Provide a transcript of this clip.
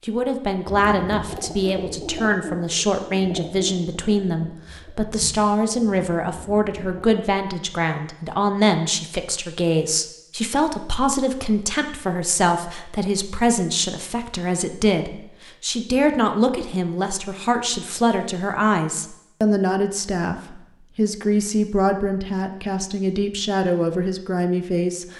He would have been glad enough to be able to turn from the short range of vision between them, but the stars and river afforded her good vantage ground, and on them she fixed her gaze. She felt a positive contempt for herself that his presence should affect her as it did. She dared not look at him lest her heart should flutter to her eyes. On the knotted staff, his greasy, broad-brimmed hat casting a deep shadow over his grimy face,